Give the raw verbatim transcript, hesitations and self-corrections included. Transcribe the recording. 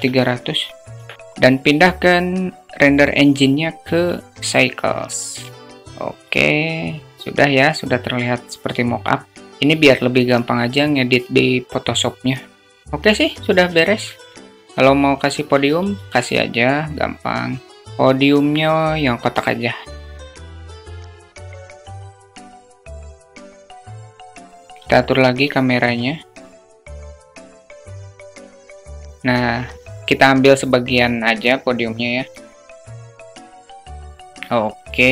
tiga ratus dan pindahkan render engine-nya ke Cycles. Oke, sudah ya, sudah terlihat seperti mockup. Ini biar lebih gampang aja ngedit di Photoshop-nya. Oke sih, sudah beres. Kalau mau kasih podium, kasih aja, gampang. Podiumnya yang kotak aja. Kita atur lagi kameranya. Nah, kita ambil sebagian aja podiumnya ya. Oke.